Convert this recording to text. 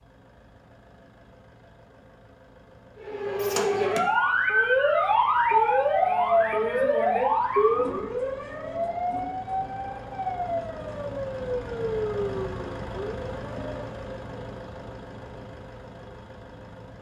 (no speech)